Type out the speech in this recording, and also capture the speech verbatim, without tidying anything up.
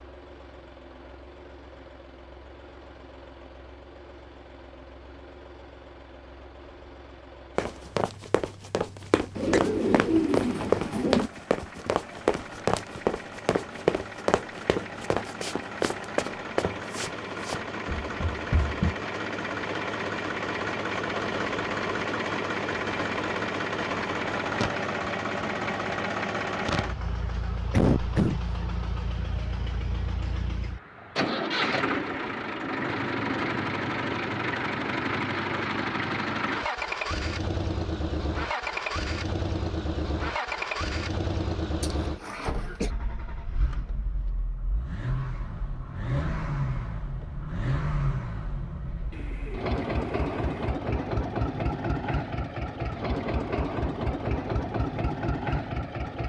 (no speech)